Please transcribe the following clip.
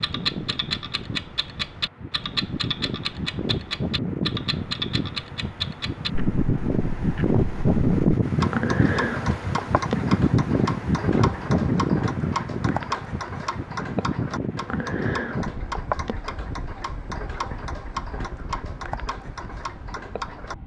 (no speech)